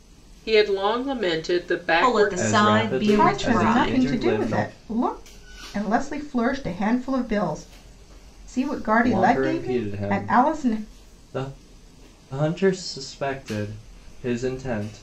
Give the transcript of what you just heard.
He had long lamented the backward side being Parchment has nothing to do with it. Look, and Leslie flourished a handful of bills. See what Guardy Lett gave me? And Allison... The hunter suspected his intent